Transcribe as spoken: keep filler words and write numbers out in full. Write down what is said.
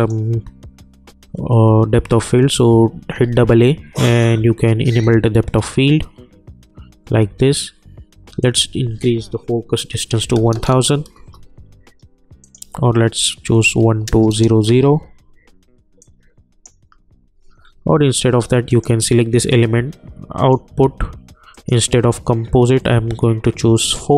um, uh, depth of field, so hit double A and you can enable the depth of field like this. Let's increase the focus distance to one thousand, or let's choose one two zero zero, or instead of that you can select this element output. Instead of composite, I am going to choose